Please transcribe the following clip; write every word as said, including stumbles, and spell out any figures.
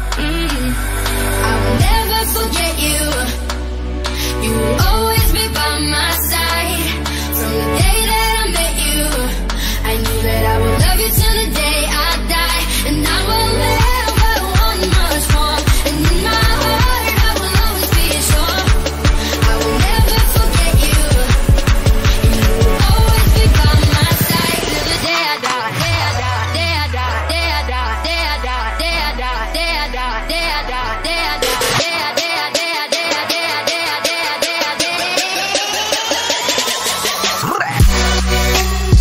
Mm, I will never forget you. You will always be by my side. From the day that I met you, I knew that I would love you till the day I die. And I will never want much more. And in my heart I will always be sure. I will never forget you. And you will always be by my side till the day I die. Day I die, day I die, day I die, day I die, day I die, day I die, day I die, day I die, day I day I day I day I day I day I day I day I day I